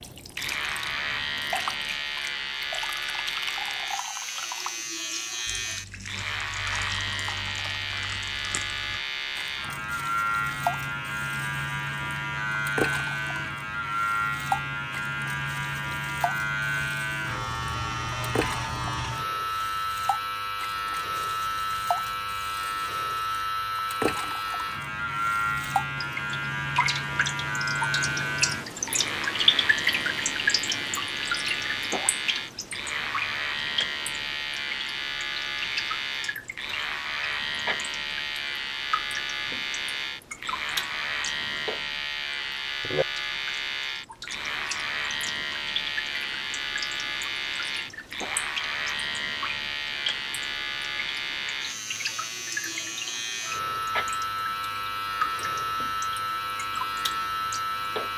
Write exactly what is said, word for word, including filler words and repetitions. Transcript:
(no speech)